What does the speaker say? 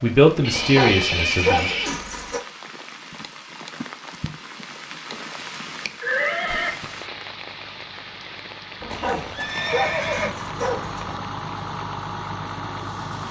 We built the mysteriousness of the...